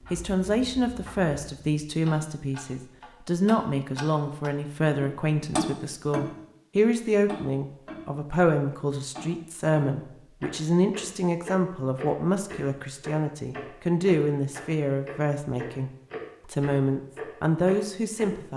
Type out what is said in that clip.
His translation of the first of these two masterpieces does not make us long for any further acquaintance with the score. Here is the opening of a poem called A Street Sermon, which is an interesting example of what muscular Christianity can do in the sphere of verse making. To moments, and those who sympathise